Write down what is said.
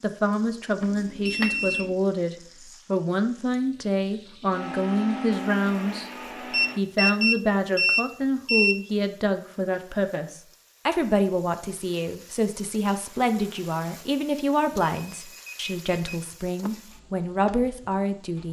The farmer's trouble and patience was rewarded, for one fine day, on going his rounds, he found the badger caught in a hole he had dug for that purpose. "Everybody will want to see you, so as to see how splendid you are, even if you are blind," said gentle Spring, "when rubbers are a duty."